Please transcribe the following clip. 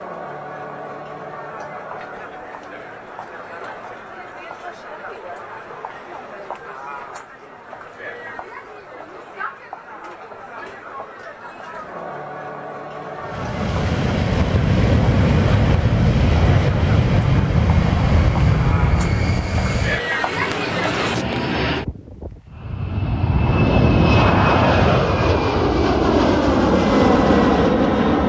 (no speech)